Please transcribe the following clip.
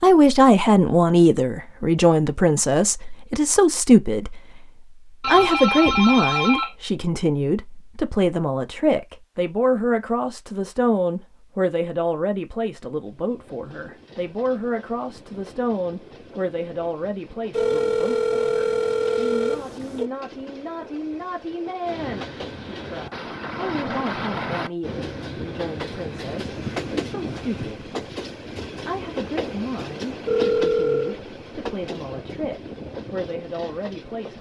"I wish I hadn't one either," rejoined the princess. "It is so stupid. I have a great mind," she continued, "to play them all a trick." They bore her across to the stone, where they had already placed a little boat for her. They bore her across to the stone, where they had already placed a little boat for her. "You naughty, naughty, naughty, naughty man!" she cried. "I wish I hadn't one either," rejoined the princess. "It's so stupid. I have a great mind," she continued, "to play them all a trick, where they had already placed